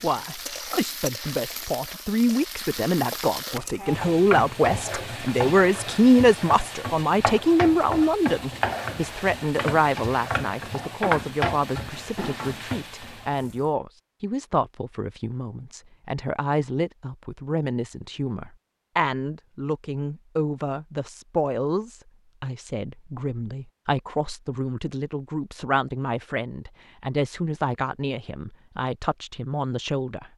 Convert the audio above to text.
Why, I spent the best part of 3 weeks with them in that God-forsaken hole out west, and they were as keen as mustard on my taking them round London. His threatened arrival last night was the cause of your father's precipitate retreat, and yours." He was thoughtful for a few moments, and her eyes lit up with reminiscent humor. "And looking over the spoils," I said grimly. I crossed the room to the little group surrounding my friend, and as soon as I got near him, I touched him on the shoulder.